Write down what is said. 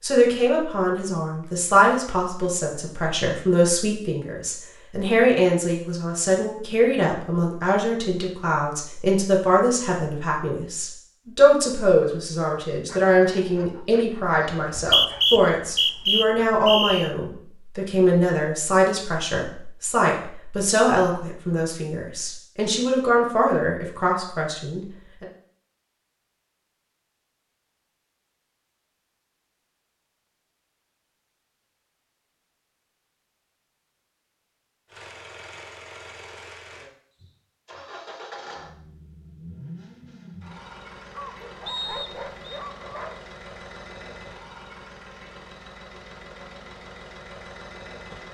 So there came upon his arm the slightest possible sense of pressure from those sweet fingers, and Harry Annesley was on a sudden carried up among azure-tinted clouds into the farthest heaven of happiness. "Don't suppose, Mrs. Armitage, that I am taking any pride to myself. Florence, you are now all my own." There came another, slightest pressure, slight, but so eloquent from those fingers, and she would have gone farther if cross-questioned.